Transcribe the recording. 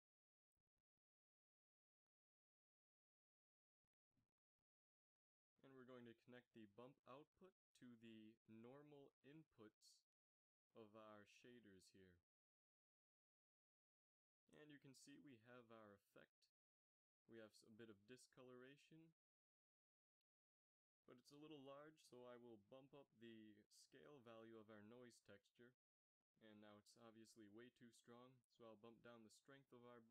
And we're going to connect the bump output to the normal inputs of our shaders here. And you can see we have our effect. We have a bit of discoloration, but it's a little large, so I will bump up the scale value of our noise texture. And now it's obviously way too strong, so I'll bump down the strength of our